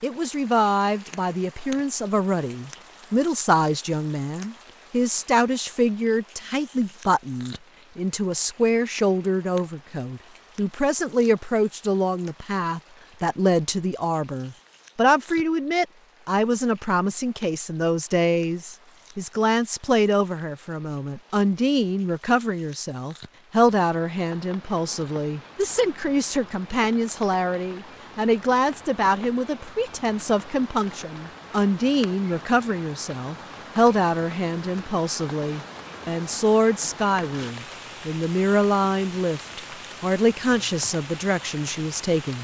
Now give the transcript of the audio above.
It was revived by the appearance of a ruddy, middle-sized young man, his stoutish figure tightly buttoned into a square-shouldered overcoat, who presently approached along the path that led to the arbor. But I'm free to admit I wasn't a promising case in those days. His glance played over her for a moment. Undine, recovering herself, held out her hand impulsively. This increased her companion's hilarity, and he glanced about him with a pretense of compunction. Undine, recovering herself, held out her hand impulsively, and soared skyward in the mirror-lined lift, hardly conscious of the direction she was taking.